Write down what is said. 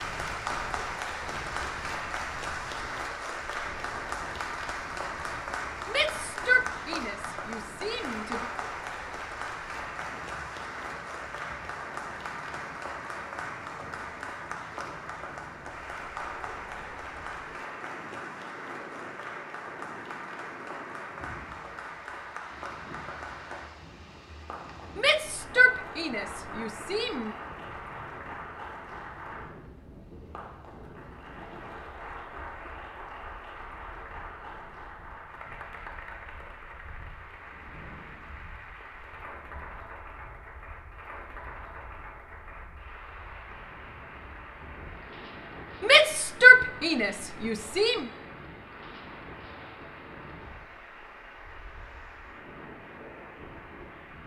Mr. Penis, you seem to be... Mr. Penis, you seem... Mr. Penis, you seem...